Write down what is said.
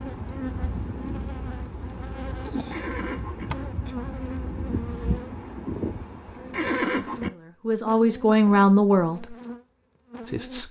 Who is always going round the world.